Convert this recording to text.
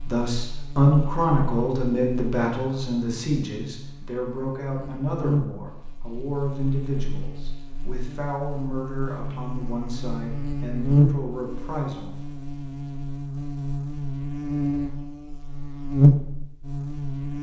Thus unchronicled amid the battles and the sieges, there broke out another war, a war of individuals, with foul murder upon the one side and brutal reprisal.